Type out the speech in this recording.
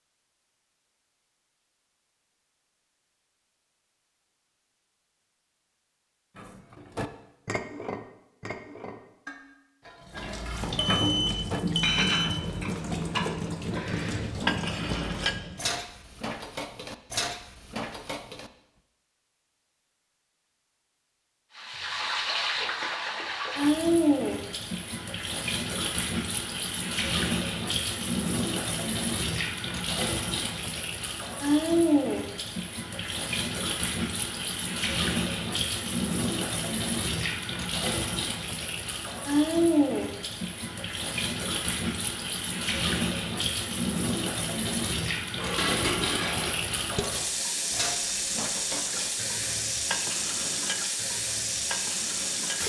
(no speech)